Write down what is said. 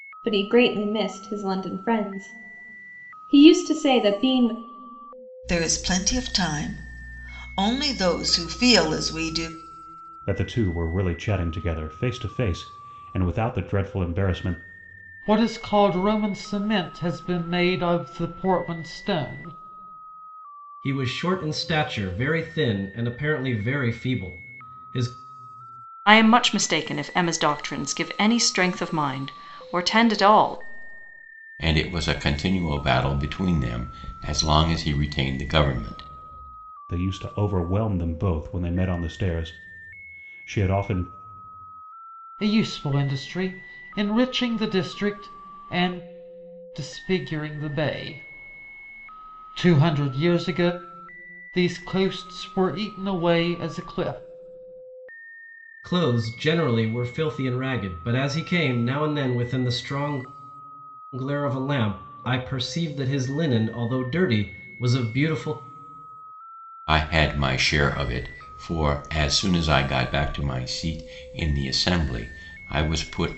but he greatly missed his London friends. He used to say that there is plenty of time. Only those who feel as we do. That the two were really chatting together, face to face, and without the dreadful embarrassment. What is called Roman cement has been made of the Portland stone. He was short in stature, very thin, and apparently very feeble. I am much mistaken if Emma's doctrines give any strength of mind, or tend at all. And it was a continual battle between them as long as he retained the government. They used to overwhelm them both when they met on the stairs. She had often a useful industry, enriching the district and disfiguring the bay. 200 years ago, these coasts were eaten away as a cliff. Clothes generally were filthy and ragged, but as he came now and then within the strong glare of a lamp, I perceived that his linen, although dirty, was of beautiful. I had my share of it, for as soon as I got back to my seat in the assembly, I was put